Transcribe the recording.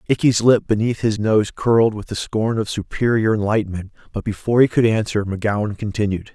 Icky's lip beneath his nose curled with the scorn of superior enlightenment, but before he could answer, McGowan continued.